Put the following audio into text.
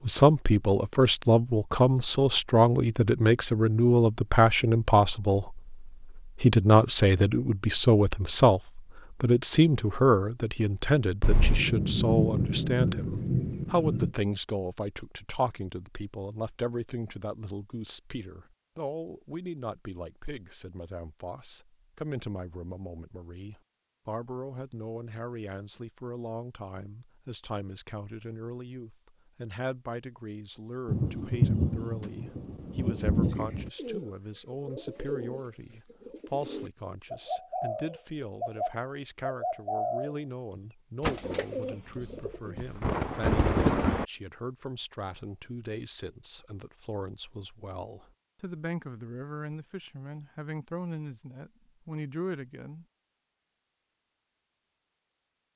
With some people, a first love will come so strongly that it makes a renewal of the passion impossible. He did not say that it would be so with himself, but it seemed to her that he intended that she should so understand him. How would the things go if I took to talking to the people and left everything to that little goose Peter? "Oh, we need not be like pigs," said Madame Foss. "Come into my room a moment, Marie." Barbaro had known Harry Annesley for a long time, as time is counted in early youth, and had by degrees learned to hate him thoroughly. He was ever conscious, too, of his own superiority, falsely conscious, and did feel that if Harry's character were really known, no girl would in truth prefer him. Fanny declared that she had heard from Stratton 2 days since, and that Florence was well. To the bank of the river, and the fisherman, having thrown in his net, when he drew it again,